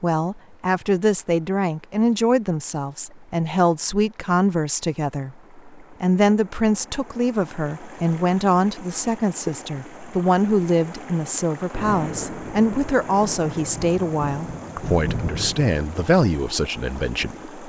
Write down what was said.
Well, after this they drank and enjoyed themselves, and held sweet converse together. And then the prince took leave of her, and went on to the second sister, the one who lived in the silver palace, and with her also he stayed a while. Quite understand the value of such an invention.